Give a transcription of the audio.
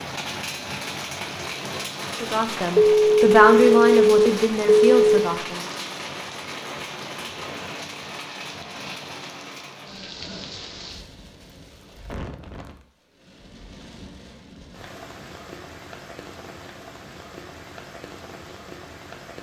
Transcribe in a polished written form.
Forgot them. The boundary line of what had been their field forgot them.